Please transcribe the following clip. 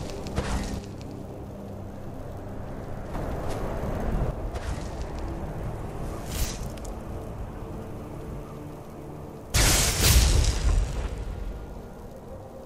(no speech)